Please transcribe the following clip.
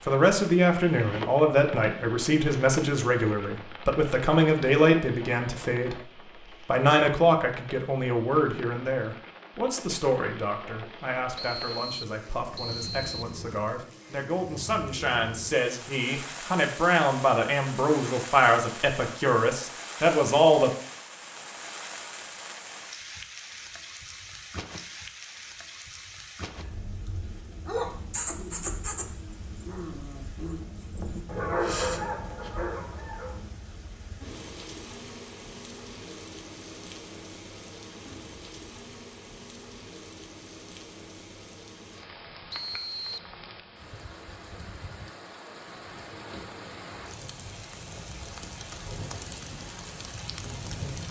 For the rest of the afternoon and all of that night I received his messages regularly, but with the coming of daylight they began to fade. By 9 o'clock I could get only a word here and there. "What's the story, Doctor?" I asked after lunch as I puffed one of his excellent cigars. "The golden sunshine," says he, "honey browned by the ambrosial fires of Epicurus. That was all the..."